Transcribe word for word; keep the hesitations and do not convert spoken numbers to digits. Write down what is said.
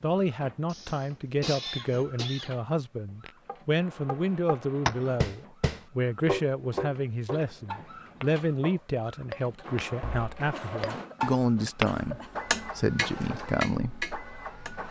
Dolly had not time to get up to go and meet her husband, when from the window of the room below, where Grisha was having his lesson, Levin leaped out and helped Grisha out after him. "Gone this time," said Jimmy calmly.